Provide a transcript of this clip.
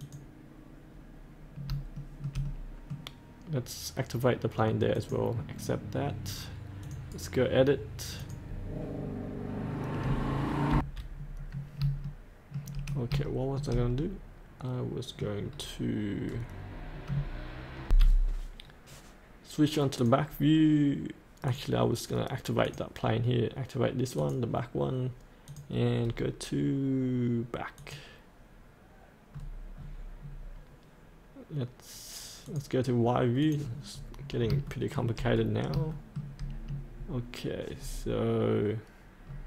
Let's activate the plane there as well. Accept that. Let's go edit. Okay, what was I going to do? I was going to switch onto the back view. Actually, I was going to activate that plane here. Activate this one, the back one, and go to back. Let's go to Y view. It's getting pretty complicated now. Okay, so